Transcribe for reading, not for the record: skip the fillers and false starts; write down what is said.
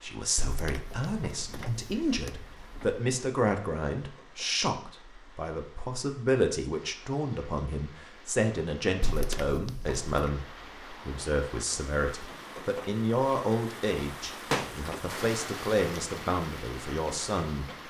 She was so very earnest and injured that Mr. Gradgrind, shocked by the possibility which dawned upon him, said in a gentler tone, "Yes, madam," he observed with severity, "but in your old age you have the place to claim Mr. Bounderby for your son.